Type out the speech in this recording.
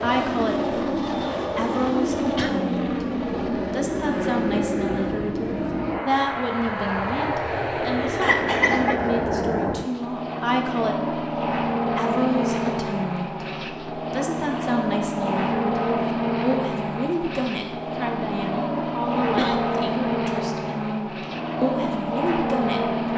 I call it Everest Retirement. Doesn't that sound nice and alliterative? That wouldn't have been the rant, and besides, it would have made the story too long. I call it Everest Retirement. Doesn't that sound nice and alliterative? Oh, have you really begun it? Cried Diana, all alight with eager interest in the